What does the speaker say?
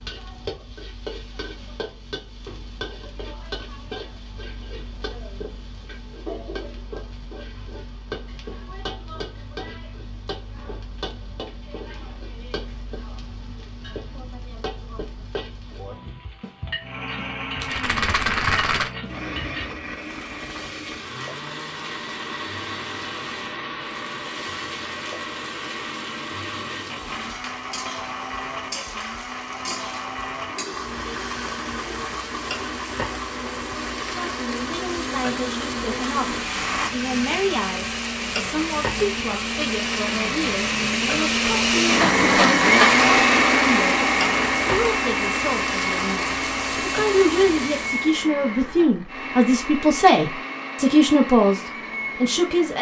In her merry eyes, a somewhat too plump figure for her years, and a costume that suggested a a relatively soulful young man. But are you really the executioner of Bethune, as these people say? Executioner paused, and shook his